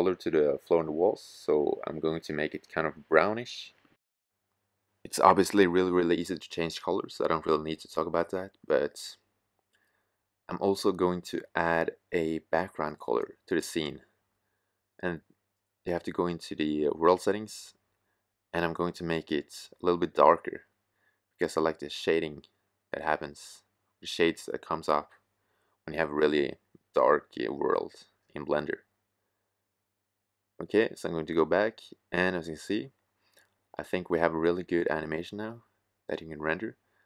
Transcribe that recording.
color to the floor and the walls, so I'm going to make it kind of brownish. It's obviously really easy to change colors, so I don't really need to talk about that, but I'm also going to add a background color to the scene. And you have to go into the world settings, and I'm going to make it a little bit darker because I like the shading that happens, the shades that comes up when you have a really dark world in Blender. Okay, so I'm going to go back, and as you can see, I think we have a really good animation now that you can render.